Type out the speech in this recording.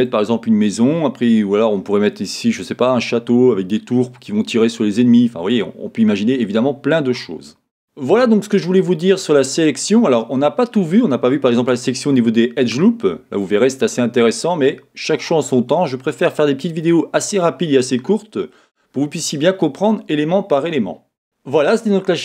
Par exemple une maison, après ou alors on pourrait mettre ici, je sais pas, un château avec des tours qui vont tirer sur les ennemis. Enfin, vous voyez, on peut imaginer évidemment plein de choses. Voilà donc ce que je voulais vous dire sur la sélection. Alors, on n'a pas tout vu, on n'a pas vu par exemple la sélection au niveau des edge loops. Là, vous verrez, c'est assez intéressant, mais chaque chose en son temps. Je préfère faire des petites vidéos assez rapides et assez courtes pour que vous puissiez bien comprendre élément par élément. Voilà, c'était donc la